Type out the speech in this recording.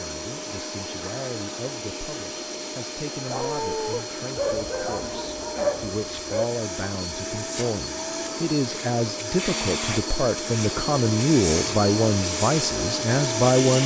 The sensuality of the public has taken a moderate and tranquil course, to which all are bound to conform. It is as difficult to depart from the common rule by one's vices as by one's